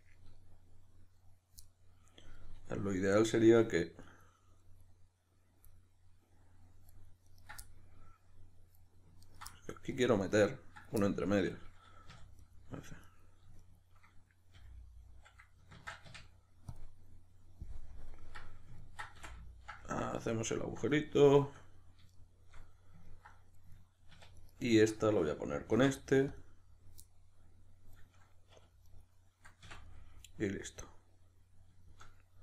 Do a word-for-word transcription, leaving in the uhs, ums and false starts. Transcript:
Lo ideal sería que aquí quiero meter uno entre medias. Hacemos el agujerito. Y esta lo voy a poner con este. Y listo.